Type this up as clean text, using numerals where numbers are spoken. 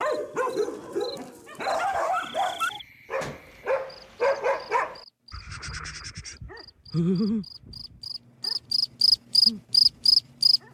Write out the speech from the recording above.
(no speech)